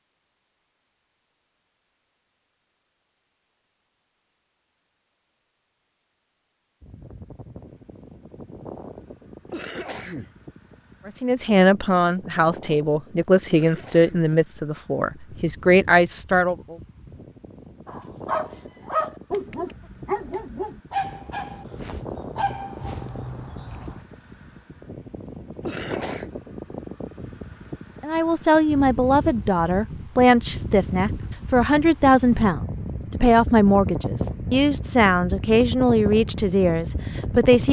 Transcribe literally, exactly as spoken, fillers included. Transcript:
Resting his hand upon the house table, Nicholas Higgins stood in the midst of the floor, his great eyes startled open. "And I will sell you my beloved daughter, Blanche Stiffneck, for a hundred thousand pounds, to pay off my mortgages." Used sounds occasionally reached his ears, but they seemed